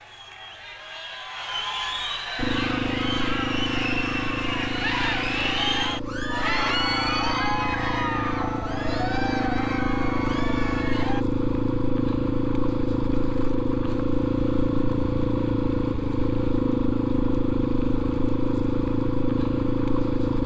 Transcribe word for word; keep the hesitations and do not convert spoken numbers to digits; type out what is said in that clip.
(no speech)